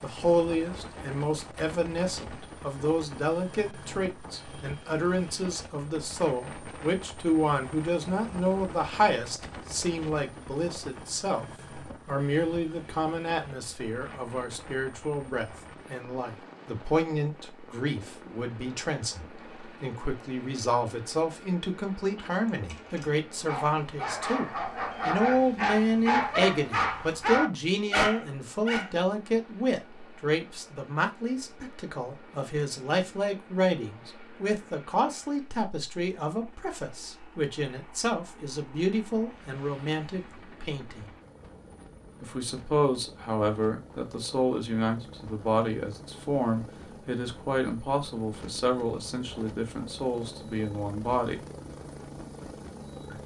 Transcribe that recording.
the holiest and most evanescent of those delicate traits and utterances of the soul, which to one who does not know the highest seem like bliss itself, are merely the common atmosphere of our spiritual breath and life. The poignant grief would be transcend and quickly resolve itself into complete harmony. The great Cervantes, too, an old man in agony, but still genial and full of delicate wit, drapes the motley spectacle of his lifelike writings with the costly tapestry of a preface, which in itself is a beautiful and romantic painting. If we suppose, however, that the soul is united to the body as its form, it is quite impossible for several essentially different souls to be in one body.